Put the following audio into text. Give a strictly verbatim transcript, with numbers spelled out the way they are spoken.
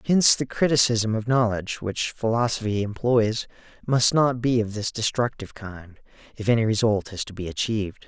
Hence the criticism of knowledge, which philosophy employs, must not be of this destructive kind, if any result is to be achieved.